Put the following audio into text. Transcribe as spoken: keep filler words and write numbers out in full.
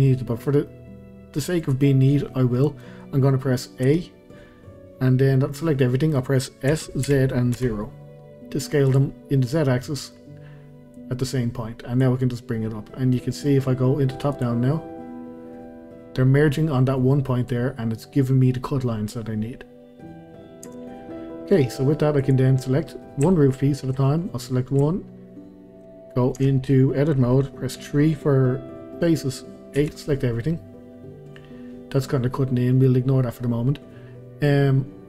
neat, but for the, the sake of being neat, I will. I'm going to press A, and then that'll select everything. I'll press S, Z, and zero to scale them in the Z axis at the same point. And now we can just bring it up. And you can see if I go into top down now, they're merging on that one point there, and it's giving me the cut lines that I need. Okay, so with that I can then select one roof piece at a time. I'll select one, go into edit mode, press three for faces, eight to select everything. That's kind of cutting in, we'll ignore that for the moment. Um,